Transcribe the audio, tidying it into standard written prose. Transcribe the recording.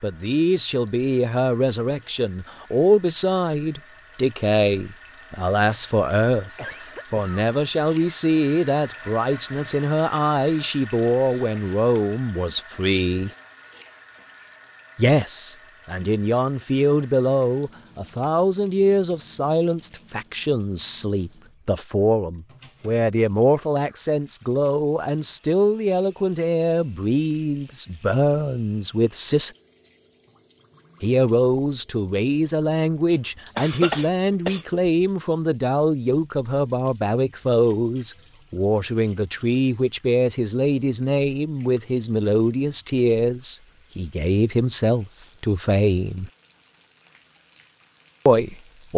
but these shall be her resurrection. All beside, decay. Alas for earth, for never shall we see that brightness in her eyes she bore when Rome was free. Yes, and in yon field below 1,000 years of silenced factions sleep, the Forum, where the immortal accents glow, and still the eloquent air breathes, burns with He arose to raise a language, and his land reclaim from the dull yoke of her barbaric foes, watering the tree which bears his lady's name with his melodious tears. He gave himself to fame. Boy,